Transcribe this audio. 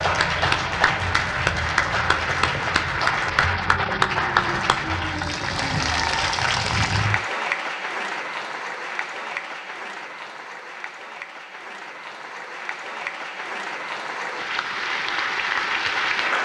(no speech)